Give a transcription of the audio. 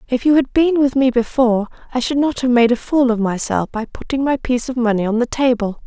If you had been with me before, I should not have made a fool of myself by putting my piece of money on the table.